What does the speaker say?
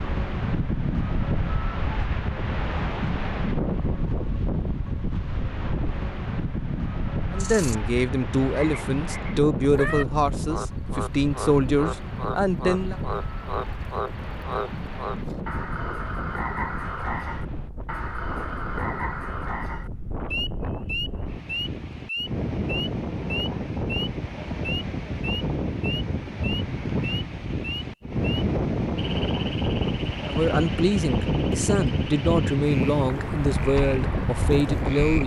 And then gave them 2 elephants, 2 beautiful horses, 15 soldiers, and 10 were unpleasing. The sun did not remain long in this world of faded glory.